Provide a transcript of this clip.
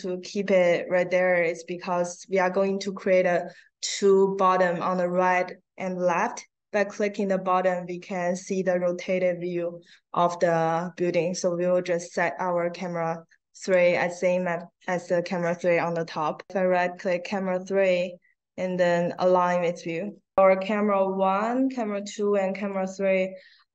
to keep it right there is because we are going to create a two bottom on the right and left. By clicking the bottom, we can see the rotated view of the building. So we will just set our camera 3 as same as the camera 3 on the top. If I right click camera 3 and then align with view. Our camera 1, camera 2, and camera 3